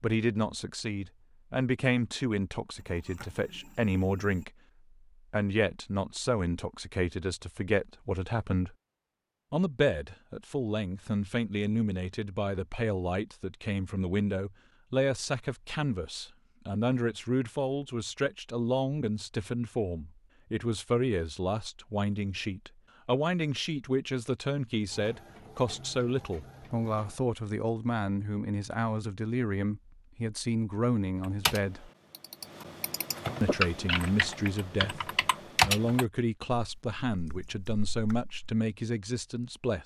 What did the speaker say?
but he did not succeed, and became too intoxicated to fetch any more drink, and yet not so intoxicated as to forget what had happened. On the bed, at full length and faintly illuminated by the pale light that came from the window, lay a sack of canvas, and under its rude folds was stretched a long and stiffened form. It was Ferrier's last winding sheet, a winding sheet which, as the turnkey said, cost so little. Danglars thought of the old man whom in his hours of delirium he had seen groaning on his bed. Penetrating the mysteries of death, no longer could he clasp the hand which had done so much to make his existence blessed.